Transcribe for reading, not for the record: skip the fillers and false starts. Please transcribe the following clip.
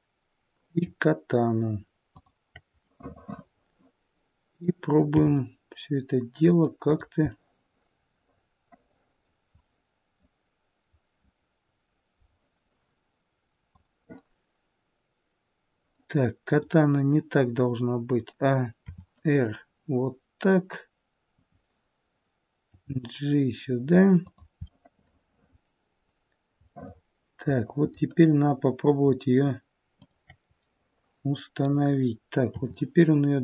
и катану. И пробуем все это дело как-то так. Катана не так должна быть, а R вот так, G сюда. Так, вот теперь надо попробовать ее установить. Так, вот теперь он ее